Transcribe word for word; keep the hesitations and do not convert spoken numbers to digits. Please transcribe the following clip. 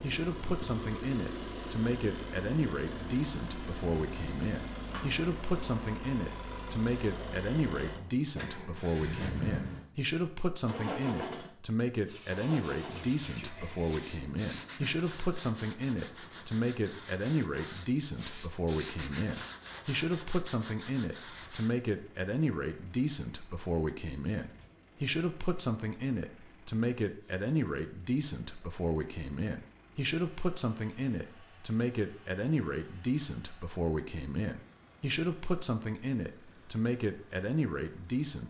He should have put something in it to make it, at any rate, decent before we came in. He should have put something in it to make it, at any rate, decent before we came in. He should have put something in it to make it, at any rate, decent before we came in. He should have put something in it to make it, at any rate, decent before we came in. He should have put something in it to make it, at any rate, decent before we came in. He should have put something in it to make it, at any rate, decent before we came in. He should have put something in it to make it, at any rate, decent before we came in. He should have put something in it to make it, at any rate, decent